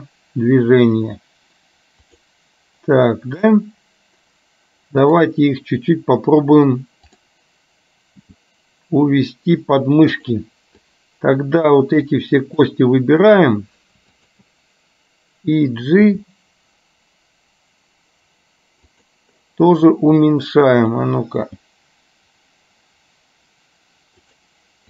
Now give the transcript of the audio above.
движение. Так, да? Давайте их чуть-чуть попробуем увести под мышки. Тогда вот эти все кости выбираем. И G тоже уменьшаем. А ну-ка.